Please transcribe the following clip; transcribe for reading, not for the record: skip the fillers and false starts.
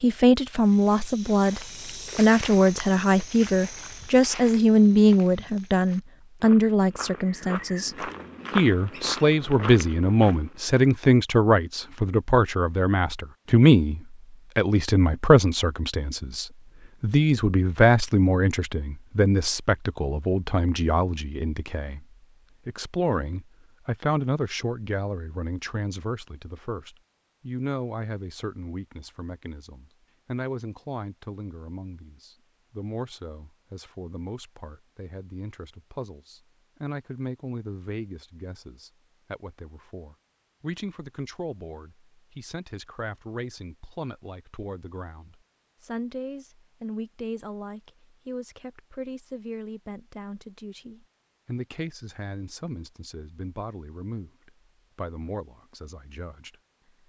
He fainted from loss of blood, and afterwards had a high fever, just as a human being would have done under like circumstances. Here slaves were busy in a moment setting things to rights for the departure of their master. To me, at least in my present circumstances, these would be vastly more interesting than this spectacle of old-time geology in decay. Exploring, I found another short gallery running transversely to the first. You know I have a certain weakness for mechanisms, and I was inclined to linger among these, the more so as for the most part they had the interest of puzzles, and I could make only the vaguest guesses at what they were for. Reaching for the control board, he sent his craft racing plummet-like toward the ground. Sundays and weekdays alike, he was kept pretty severely bent down to duty. And the cases had in some instances been bodily removed, by the Morlocks as I judged.